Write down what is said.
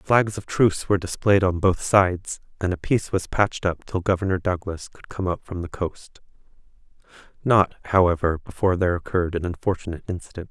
Flags of truce were displayed on both sides, and a peace was patched up till Governor Douglas could come out from the coast. Not, however, before there occurred an unfortunate incident.